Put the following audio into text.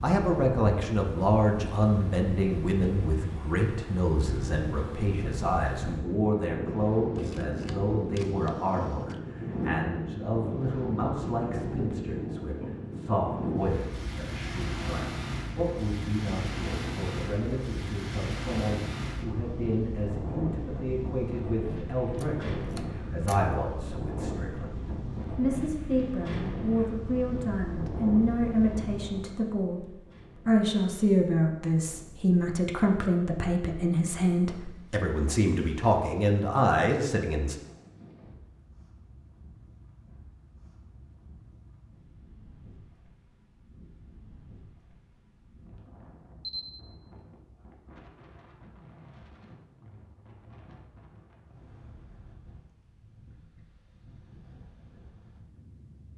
I have a recollection of large, unbending women with great noses and rapacious eyes who wore their clothes as though they were armor, and of little mouse-like spinsters with soft voices that shrieked like, what would be not here for the reminiscences of someone who had been as intimately acquainted with Elbrecht as I was with Strickland. Mrs. Fairburn wore the real diamond and no imitation to the ball. I shall see about this, he muttered, crumpling the paper in his hand. Everyone seemed to be talking, and I, sitting in...